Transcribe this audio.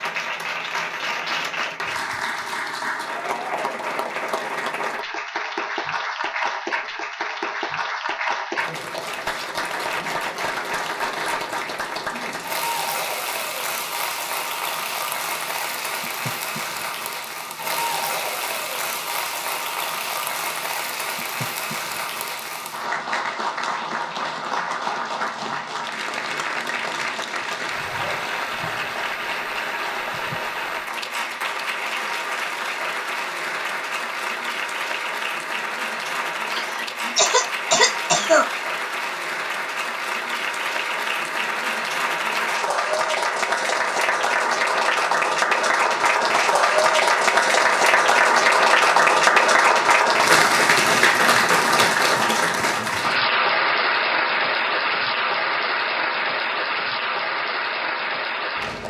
(no speech)